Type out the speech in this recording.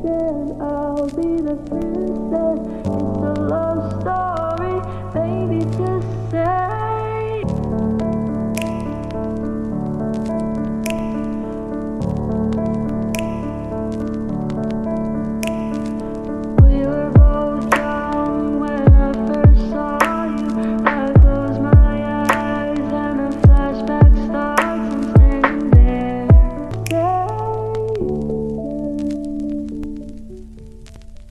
Then I'll be the princess. It's a love story, baby, to say. We were both young when I first saw you. I close my eyes and a flashback starts. I'm standing there.